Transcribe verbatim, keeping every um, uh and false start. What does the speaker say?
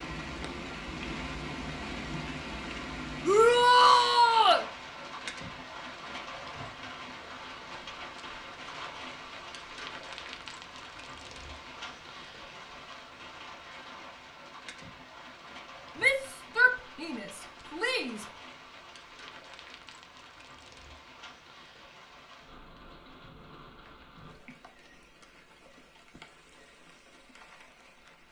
(no speech)